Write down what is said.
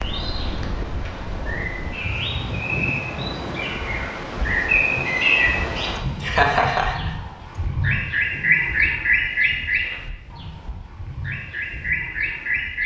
(no speech)